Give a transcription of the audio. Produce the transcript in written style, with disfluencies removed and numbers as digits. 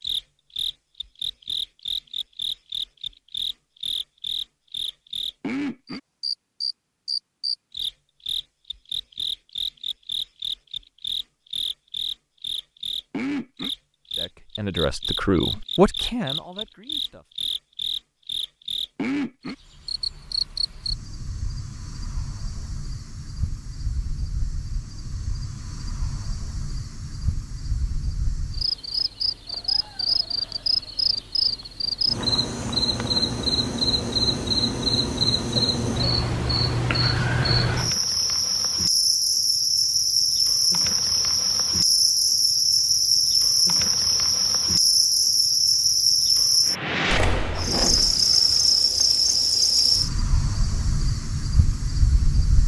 Deck and addressed the crew. What can all that green stuff?